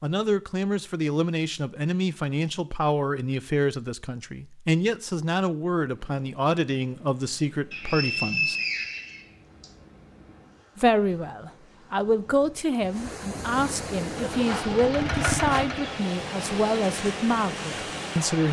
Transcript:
Another clamors for the elimination of enemy financial power in the affairs of this country, and yet says not a word upon the auditing of the secret party funds. Very well. I will go to him and ask him if he is willing to side with me as well as with Margaret. Consider